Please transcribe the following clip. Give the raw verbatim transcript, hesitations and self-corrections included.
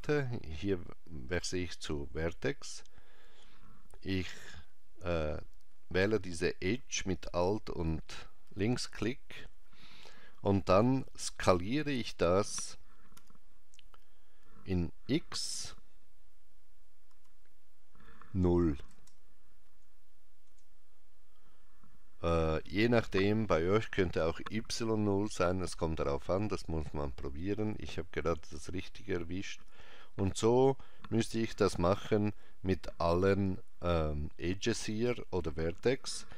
Hier wechsle ich zu Vertex. Ich äh, wähle diese Edge mit Alt und Linksklick und dann skaliere ich das in X null. Äh, je nachdem, bei euch könnte auch Y null sein, es kommt darauf an, das muss man probieren. Ich habe gerade das Richtige erwischt. Und so müsste ich das machen mit allen ähm, Edges hier oder Vertex.